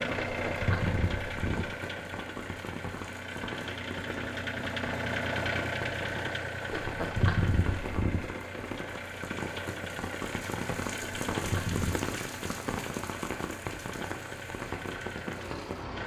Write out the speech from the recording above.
(no speech)